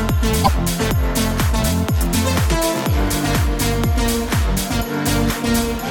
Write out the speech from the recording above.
(no speech)